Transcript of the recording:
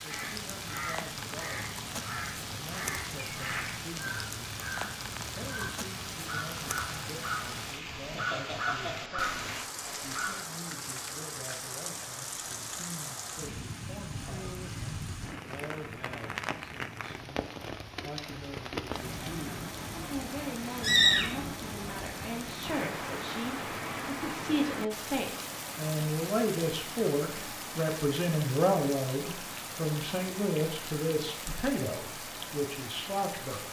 And we laid this fork representing railroad from St. Louis to this potato, which is Slothburg.